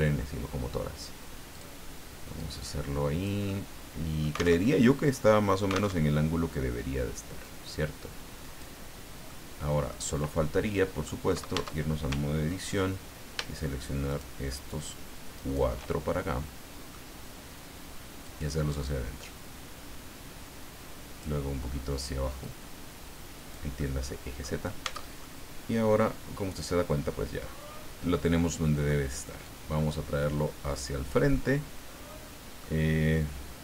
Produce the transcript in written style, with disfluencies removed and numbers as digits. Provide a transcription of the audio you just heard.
trenes y locomotoras. Vamos a hacerlo ahí. Y creería yo que está más o menos en el ángulo que debería de estar, ¿cierto? Ahora, solo faltaría, por supuesto, irnos al modo de edición y seleccionar estos 4 para acá y hacerlos hacia adentro. Luego un poquito hacia abajo, entiéndase eje Z. Y ahora, como usted se da cuenta, pues ya lo tenemos donde debe estar. Vamos a traerlo hacia el frente.